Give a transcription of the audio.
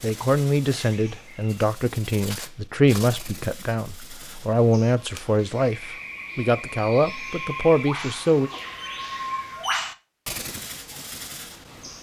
They accordingly descended, and the doctor continued, "The tree must be cut down, or I won't answer for his life." We got the cow up, but the poor beast was so